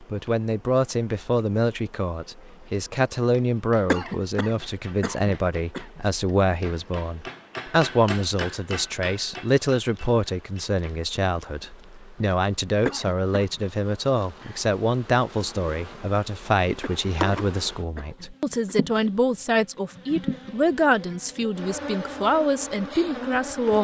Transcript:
but when they brought him before the military court, his Catalonian brogue was enough to convince anybody as to where he was born. As one result of this trace, little is reported concerning his childhood. No anecdotes are related of him at all, except one doubtful story about a fight which he had with a schoolmate. Houses that on both sides of it were gardens filled with pink flowers and pink grass along